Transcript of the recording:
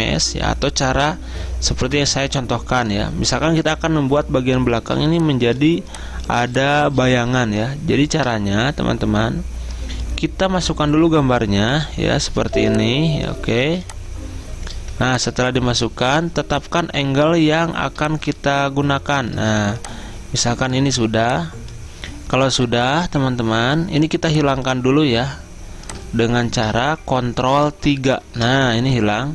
MS ya, atau cara seperti yang saya contohkan ya. Misalkan kita akan membuat bagian belakang ini menjadi ada bayangan ya. Jadi caranya teman-teman, kita masukkan dulu gambarnya ya seperti ini ya, oke. Nah, setelah dimasukkan, tetapkan angle yang akan kita gunakan. Nah, misalkan ini sudah. Kalau sudah, teman-teman, ini kita hilangkan dulu ya dengan cara Ctrl 3. Nah, ini hilang.